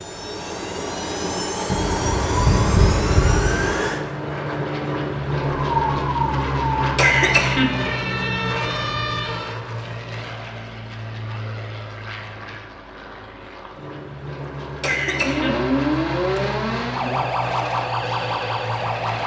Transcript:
(no speech)